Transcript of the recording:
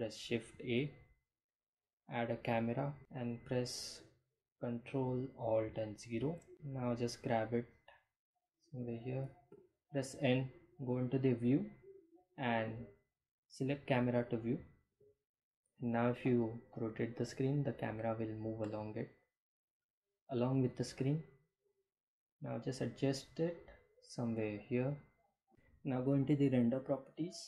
Press Shift A, add a camera and press Ctrl Alt and 0. Now just grab it somewhere here, press N, go into the view and select camera to view. Now if you rotate the screen, the camera will move along with the screen. Now just adjust it somewhere here. Now go into the render properties